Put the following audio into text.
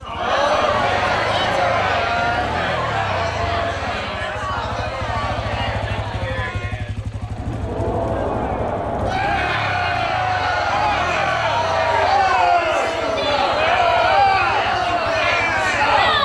(no speech)